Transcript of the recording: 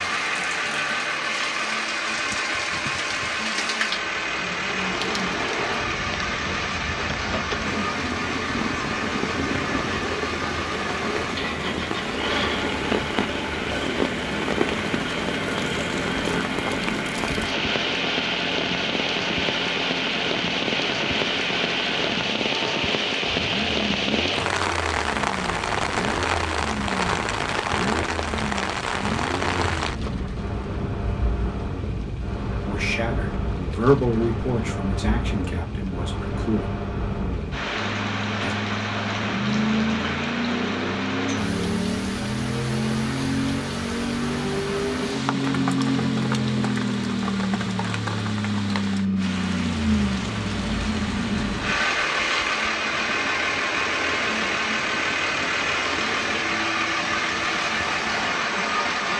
Shattered. Verbal reports from its action captain was precluded.